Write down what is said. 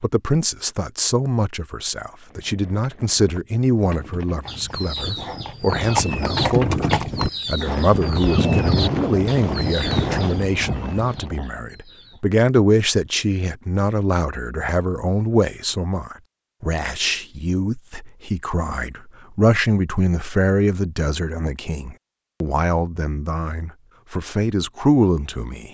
But the princess thought so much of herself that she did not consider any one of her lovers clever or handsome enough for her, and her mother, who was getting really angry at her determination not to be married, began to wish that she had not allowed her to have her own way so much. "Rash youth!" he cried, rushing between the Fairy of the Desert and the king. "Wild than thine, for fate is cruel unto me.